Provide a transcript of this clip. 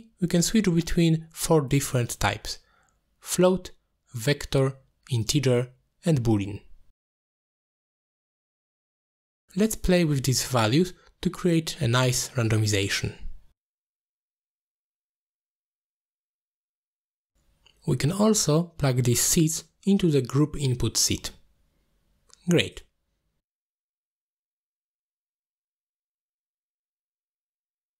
we can switch between 4 different types: float, vector, integer, and boolean. Let's play with these values to create a nice randomization. We can also plug these seeds into the group input seed. Great.